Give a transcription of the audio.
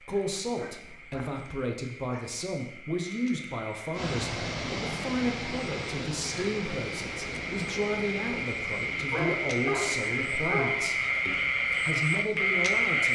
Coarse salt, evaporated by the sun, was used by our fathers, but the final product of the steam process is driving out the product of the old solar plants. Has never been allowed to